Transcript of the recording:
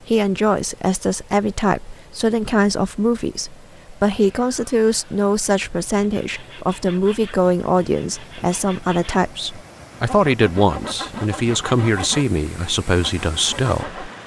He enjoys, as does every type, certain kinds of movies, but he constitutes no such percentage of the movie-going audience as some other types. I thought he did once, and if he has come here to see me, I suppose he does still.